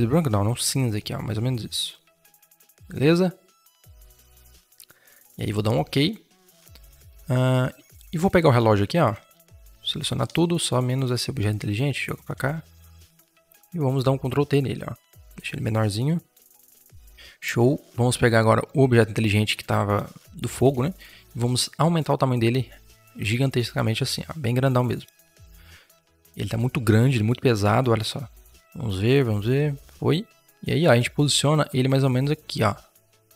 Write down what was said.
branco não, não cinza aqui, ó, mais ou menos isso. Beleza? E aí vou dar um OK. E vou pegar o relógio aqui, ó. Selecionar tudo, só menos esse objeto inteligente. Joga pra cá. E vamos dar um Ctrl T nele, ó. Deixa ele menorzinho. Show. Vamos pegar agora o objeto inteligente que estava do fogo, né? E vamos aumentar o tamanho dele gigantescamente assim, ó. Bem grandão mesmo. Ele tá muito grande, muito pesado, olha só. Vamos ver. Foi. E aí, ó, a gente posiciona ele mais ou menos aqui, ó.